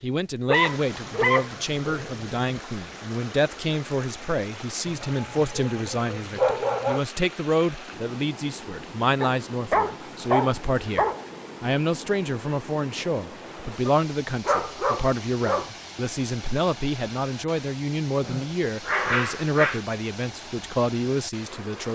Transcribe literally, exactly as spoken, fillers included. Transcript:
He went and lay in wait at the door of the chamber of the dying queen, and when death came for his prey, he seized him and forced him to resign his victory. You must take the road that leads eastward, mine lies northward, so we must part here. I am no stranger from a foreign shore, but belong to the country, a part of your realm." Ulysses and Penelope had not enjoyed their union more than a year, when it was interrupted by the events which called Ulysses to the Trojan war.